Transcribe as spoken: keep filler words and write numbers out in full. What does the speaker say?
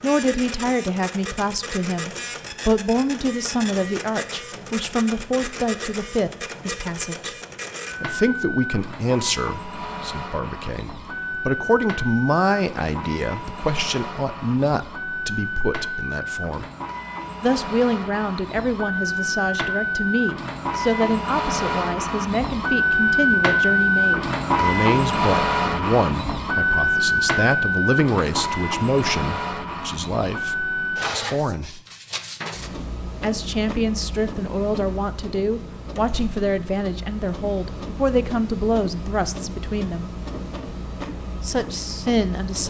nor did he tire to have me clasped to him, but bore me to the summit of the arch, which from the fourth dyke to the fifth is passage. I think that we can answer, said Barbicane, but according to my idea, the question ought not to be put in that form. Thus wheeling round did every one his visage direct to me, so that in opposite wise his neck and feet continual journey made. There remains but one hypothesis, that of a living race to which motion, which is life, is foreign. As champions stiff and oiled are wont to do, watching for their advantage and their hold, before they come to blows and thrusts between them. Such sin unto